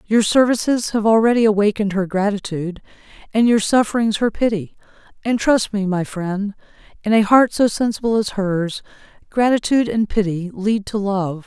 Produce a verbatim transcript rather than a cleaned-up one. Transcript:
Your services have already awakened her gratitude, and your sufferings her pity. And trust me, my friend, in a heart so sensible as hers, gratitude and pity lead to love.